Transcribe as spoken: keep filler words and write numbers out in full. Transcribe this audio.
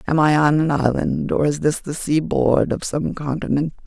Am I on an island, or is this the seaboard of some continent?